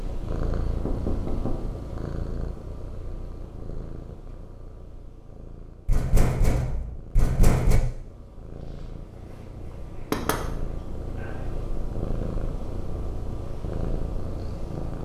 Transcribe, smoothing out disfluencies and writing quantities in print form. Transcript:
(no speech)